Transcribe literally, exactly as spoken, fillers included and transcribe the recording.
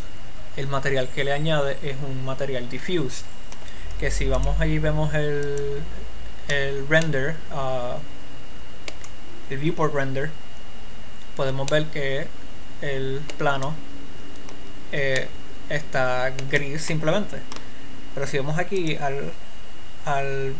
el material que le añade es un material diffuse, que si vamos ahí vemos el, el render, uh, el viewport render, podemos ver que el plano eh, está gris simplemente. Pero si vemos aquí al, al